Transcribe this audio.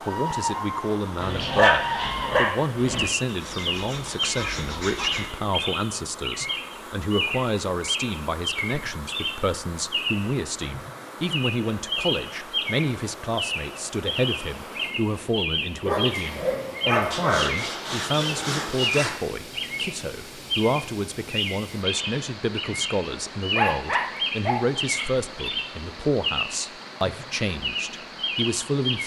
For what is it we call a man of birth, but one who is descended from a long succession of rich and powerful ancestors, and who acquires our esteem by his connections with persons whom we esteem. Even when he went to college, many of his classmates stood ahead of him, who have fallen into oblivion. On inquiry, we found this was a poor deaf boy, Kitto, who afterwards became one of the most noted biblical scholars in the world, and who wrote his first book in the poorhouse. Life changed. He was full of